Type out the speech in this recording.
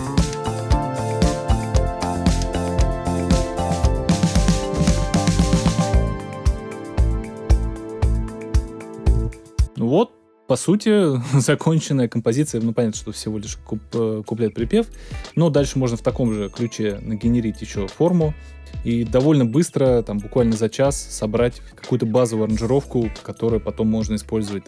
Вот, по сути, законченная композиция. Ну, понятно, что всего лишь куплет-припев. Но дальше можно в таком же ключе нагенерить еще форму. И довольно быстро, там, буквально за час, собрать какую-то базовую аранжировку, которую потом можно использовать